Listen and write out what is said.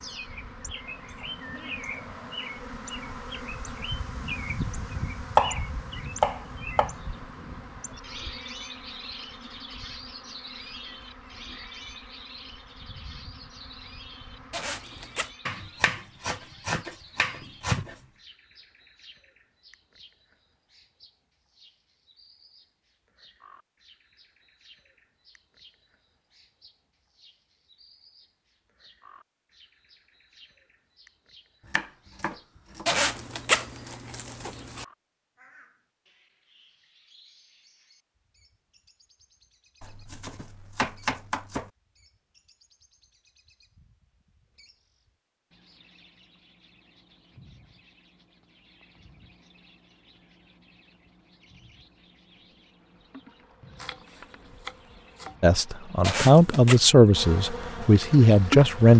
On account of the services which he had just rendered.